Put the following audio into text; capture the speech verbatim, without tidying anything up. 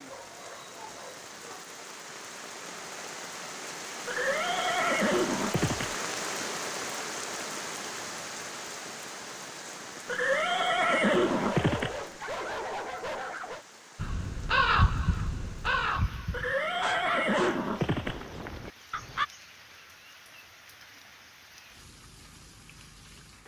(no speech)